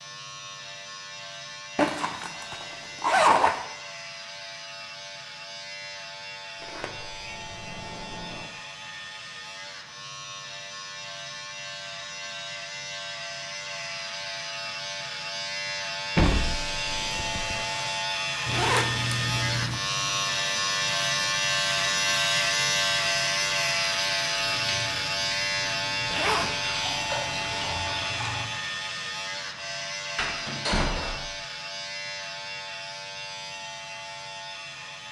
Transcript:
(no speech)